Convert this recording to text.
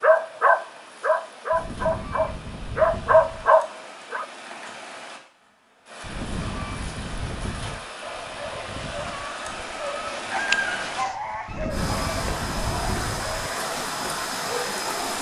(no speech)